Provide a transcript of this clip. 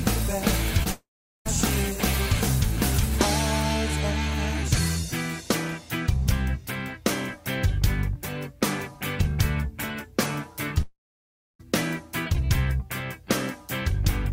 (no speech)